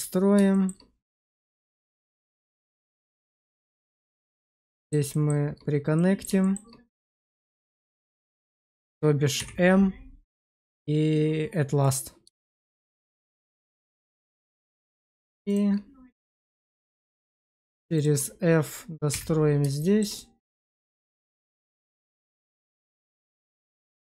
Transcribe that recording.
Строим. Здесь мы приконнектим. То бишь M и at last. И через F достроим здесь.